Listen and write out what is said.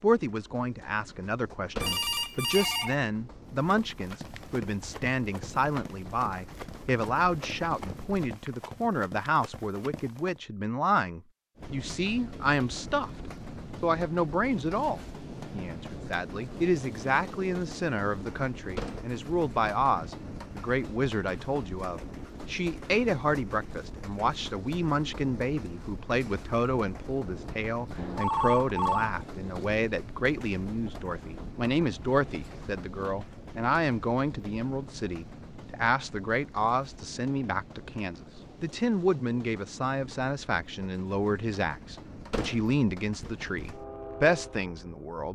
Dorothy was going to ask another question, but just then, the Munchkins, who had been standing silently by, gave a loud shout and pointed to the corner of the house where the Wicked Witch had been lying. "You see, I am stuffed, so I have no brains at all," he answered sadly. "It is exactly in the center of the country, and is ruled by Oz, the great wizard I told you of." She ate a hearty breakfast and watched a wee Munchkin baby who played with Toto and pulled his tail and crowed and laughed in a way that greatly amused Dorothy. "My name is Dorothy," said the girl, "and I am going to the Emerald City to ask the great Oz to send me back to Kansas." The Tin Woodman gave a sigh of satisfaction and lowered his axe, which he leaned against the tree. "Best things in the world,"